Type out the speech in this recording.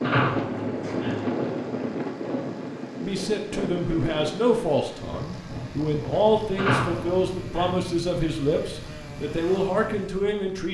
Be sent to them who has no false tongue, who in all things fulfills the promises of his lips, that they will hearken to him and treat